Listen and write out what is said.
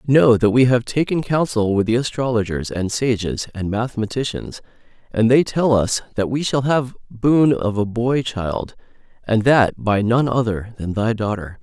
Know that we have taken counsel with the astrologers and sages and mathematicians, and they tell us that we shall have boon of a boy child, and that by none other than thy daughter.